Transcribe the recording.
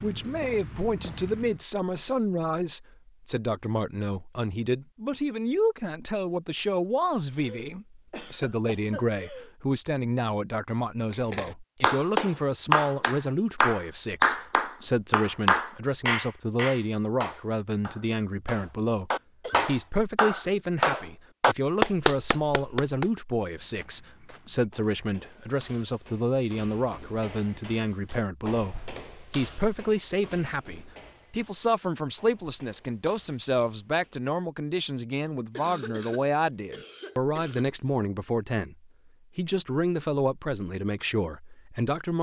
which may have pointed to the midsummer sunrise," said Dr. Martineau, unheeded. "But even you can't tell what the show was, Vivi," said the lady in grey, who was standing now at Dr. Martineau's elbow. "If you're looking for a small, resolute boy of 6, said Sir Richmond, addressing himself to the lady on the rock rather than to the angry parent below, "he's perfectly safe and happy. If you're looking for a small, resolute boy of 6, said Sir Richmond, addressing himself to the lady on the rock rather than to the angry parent below, he's perfectly safe and happy. People suffering from sleeplessness can dose themselves back to normal conditions again with Wagner the way I did." Arrived the next morning before 10. He'd just ring the fellow up presently to make sure, and Dr.